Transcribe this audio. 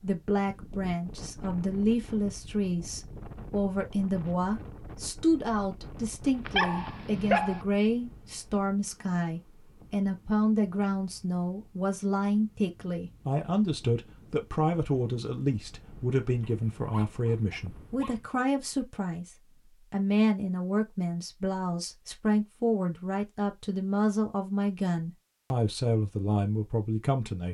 The black branches of the leafless trees over in the Bois stood out distinctly against the grey, stormy sky, and upon the ground snow was lying thickly. I understood that private orders at least would have been given for our free admission. With a cry of surprise, a man in a workman's blouse sprang forward right up to the muzzle of my gun. 5 sail of the line will probably come to Naples.